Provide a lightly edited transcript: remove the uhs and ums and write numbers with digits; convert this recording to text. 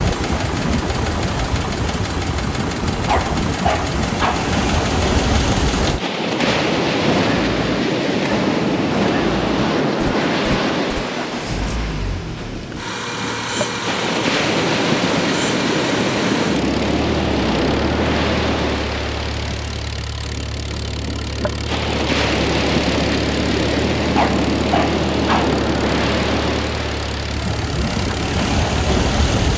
(no speech)